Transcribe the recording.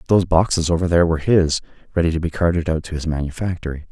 Those boxes over there were his, ready to be carted out to his manufactory.